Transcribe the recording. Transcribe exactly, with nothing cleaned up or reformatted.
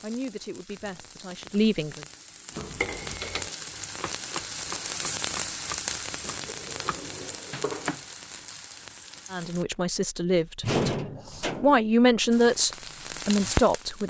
I knew that it would be best that I should leave England. And in which my sister lived. Why, you mentioned that... And then stopped with